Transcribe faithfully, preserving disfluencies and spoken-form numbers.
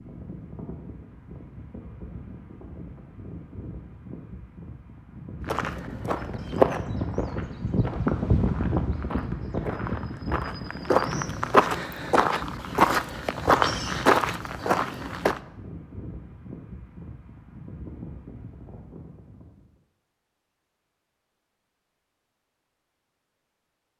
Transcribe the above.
(no speech)